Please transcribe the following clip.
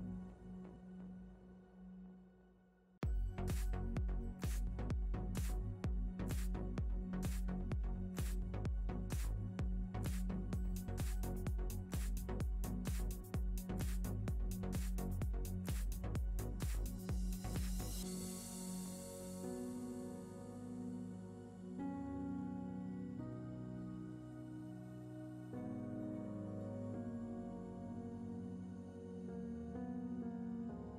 (no speech)